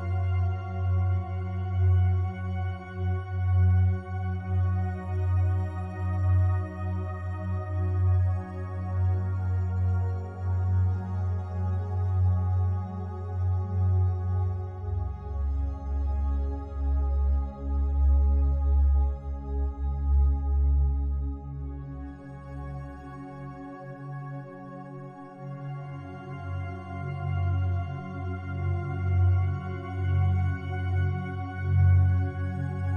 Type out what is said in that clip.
(no speech)